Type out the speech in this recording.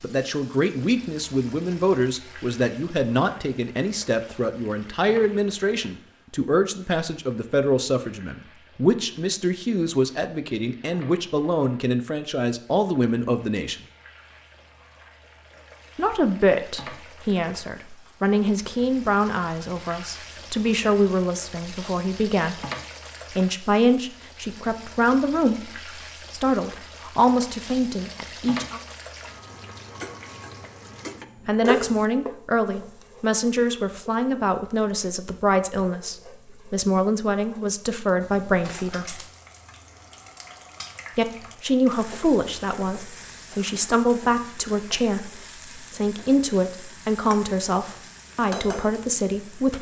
but that your great weakness with women voters was that you had not taken any step throughout your entire administration to urge the passage of the federal suffrage amendment, which Mr. Hughes was advocating and which alone can enfranchise all the women of the nation. Not a bit, he answered, running his keen brown eyes over us to be sure we were listening before he began. Inch by inch she crept round the room, startled almost to fainting at each and the next morning, early, messengers were flying about with notices of the bride's illness. Miss Moreland's wedding was deferred by brain fever. Yet she knew how foolish that was, and she stumbled back to her chair, sank into it, and calmed herself, tied to a part of the city with